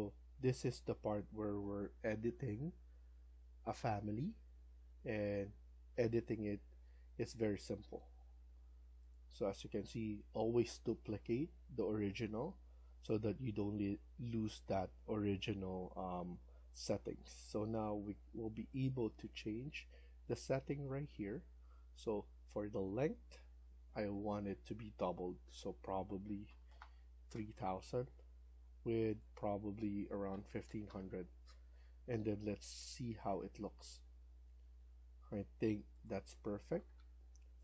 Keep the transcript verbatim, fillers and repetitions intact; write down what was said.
This is the part where we're editing a family, and editing it is very simple. So as you can see, always duplicate the original so that you don't lose that original um, settings. So now we will be able to change the setting right here. So for the length, I want it to be doubled, so probably three thousand with probably around fifteen hundred, and then let's see how it looks. I think that's perfect.